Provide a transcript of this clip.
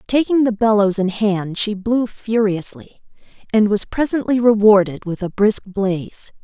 Taking the bellows in hand, she blew furiously, and was presently rewarded with a brisk blaze.